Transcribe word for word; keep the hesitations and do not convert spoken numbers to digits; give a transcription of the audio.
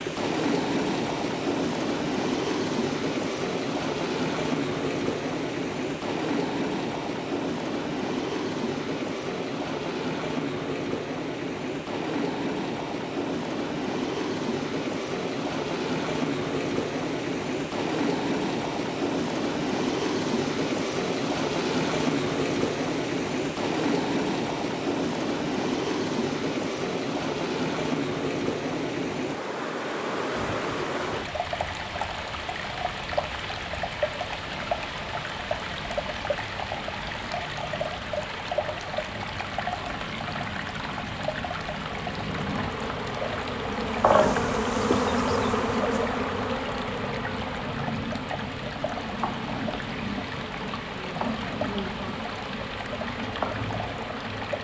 (no speech)